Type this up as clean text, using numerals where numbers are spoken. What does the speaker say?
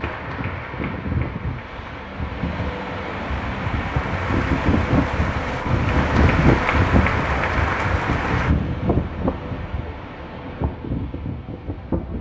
(no speech)